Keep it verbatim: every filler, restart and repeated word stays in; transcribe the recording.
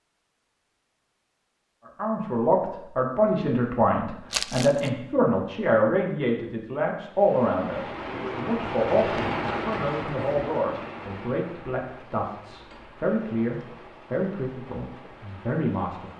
Our arms were locked, our bodies intertwined, and that infernal chair radiated its legs all around us. The watchful officers turned open the hall door with great black tufts, very clear, very critical, very masterful.